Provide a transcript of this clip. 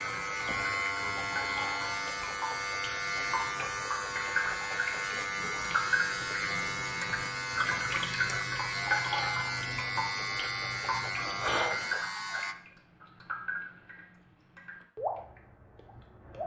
(no speech)